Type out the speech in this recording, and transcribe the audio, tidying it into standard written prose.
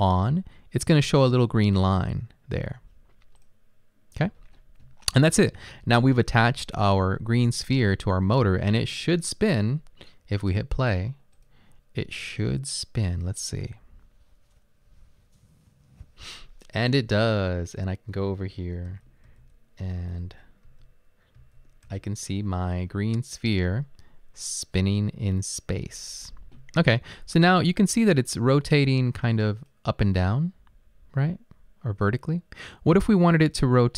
on, it's going to show a little green line there. Okay, and that's it. Now we've attached our green sphere to our motor, and it should spin. If we hit play, it should spin. Let's see. And it does. And I can go over here and I can see my green sphere spinning in space. Okay, so now you can see that it's rotating kind of up and down, right? Or vertically. What if we wanted it to rotate